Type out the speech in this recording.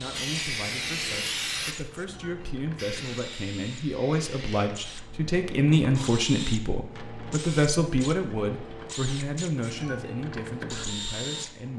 not only provided for such, but the first European vessel that came in, he always obliged to take in the unfortunate people. Let the vessel be what it would, for he had no notion of any difference between pirates and